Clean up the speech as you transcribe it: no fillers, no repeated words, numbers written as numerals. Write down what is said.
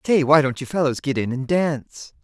Hey, why don't you fellows get in and dance?